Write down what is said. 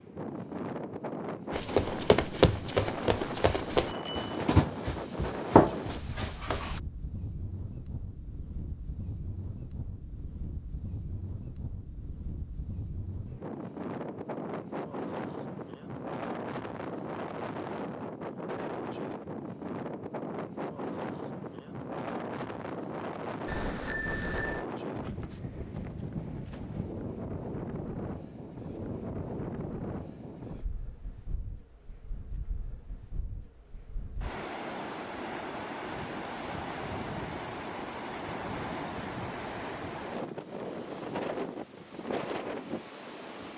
Fakat